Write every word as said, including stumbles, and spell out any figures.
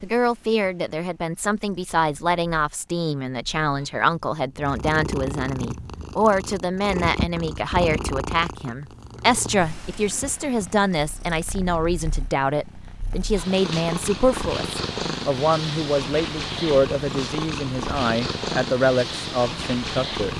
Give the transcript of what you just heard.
The girl feared that there had been something besides letting off steam in the challenge her uncle had thrown down to his enemy, or to the men that enemy could hire to attack him. Estra, if your sister has done this, and I see no reason to doubt it, then she has made man superfluous. Of one who was lately cured of a disease in his eye at the relics of Saint Cuthbert.